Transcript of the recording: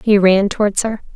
He ran towards her.